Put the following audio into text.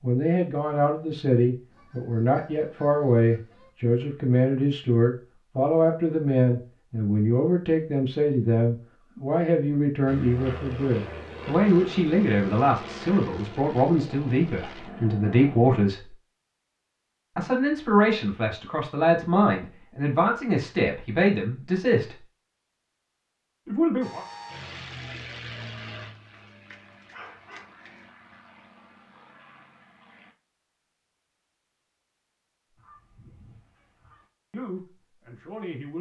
When they had gone out of the city, but were not yet far away, Joseph commanded his steward, "Follow after the men, and when you overtake them, say to them, 'Why have you returned evil for good?'" The way in which she lingered over the last syllables brought Robin still deeper into the deep waters. A sudden inspiration flashed across the lad's mind, and advancing a step, he bade them desist. "It will be what?" "You, and surely he will